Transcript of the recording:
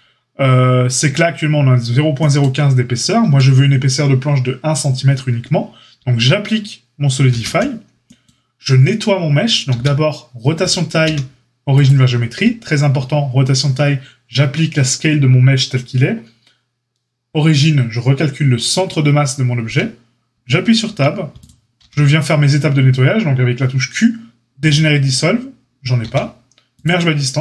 C'est que là, actuellement, on a 0.015 d'épaisseur. Moi, je veux une épaisseur de planche de 1 cm uniquement. Donc, j'applique mon Solidify. Je nettoie mon mesh. Donc, d'abord, rotation de taille, origine vers géométrie. Très important, rotation de taille. J'applique la scale de mon mesh tel qu'il est. Origine, je recalcule le centre de masse de mon objet. J'appuie sur Tab. Je viens faire mes étapes de nettoyage. Donc, avec la touche Q, dégénérer, dissolve. J'en ai pas. Merge by distance.